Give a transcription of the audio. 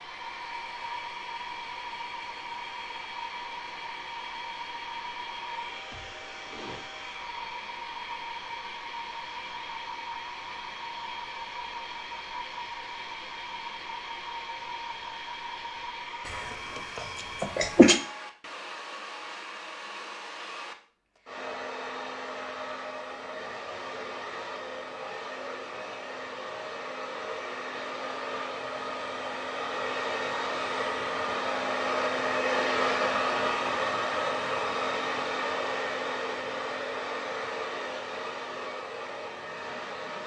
(no speech)